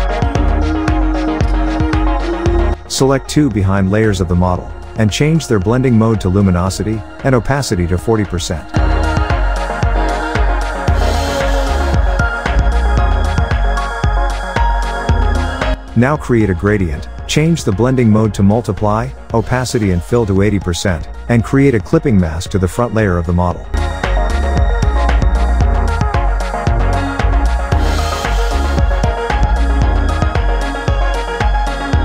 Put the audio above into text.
Select 2 behind layers of the model, and change their blending mode to luminosity, and opacity to 40%. Now create a gradient, change the blending mode to multiply, opacity and fill to 80%, and create a clipping mask to the front layer of the model.